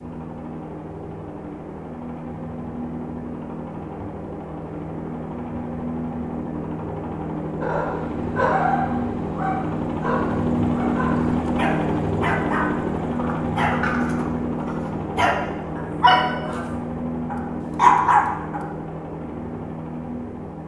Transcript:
(no speech)